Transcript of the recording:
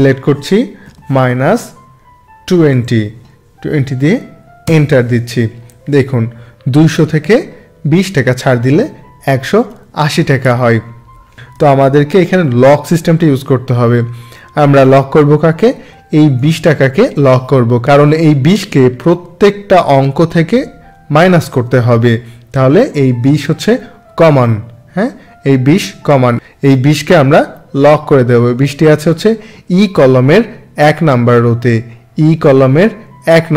Select করছি -20 দিয়ে enter দিচ্ছি। দেখুন 200 থেকে 20 টাকা ছাড় দিলে 180 টাকা হয়। তো আমাদেরকে এখানে লক সিস্টেমটা ইউজ করতে হবে। আমরা লক করব কাকে? এই 20 টাকাকে লক করব, কারণ এই 20কে প্রত্যেকটা অঙ্ক থেকে মাইনাস করতে হবে। তাহলে এই 20 হচ্ছে কমন, হ্যাঁ, এই 20 কমন। এই 20কে আমরা লক করে দেব। 20টি আছে হচ্ছে ই কলমের 1 নাম্বার রোতে, ই কলমের 1